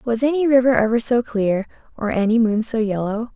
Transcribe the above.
Was any river ever so clear, or any moon so yellow?